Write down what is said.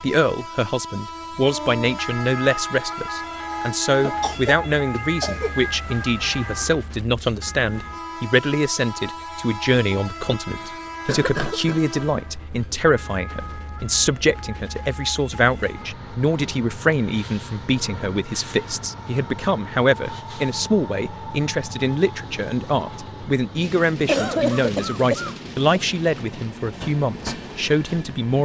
The Earl, her husband, was by nature no less restless, and so, without knowing the reason, which indeed she herself did not understand, he readily assented to a journey on the continent. He took a peculiar delight in terrifying her, in subjecting her to every sort of outrage, nor did he refrain even from beating her with his fists. He had become, however, in a small way, interested in literature and art, with an eager ambition to be known as a writer. The life she led with him for a few months showed him to be more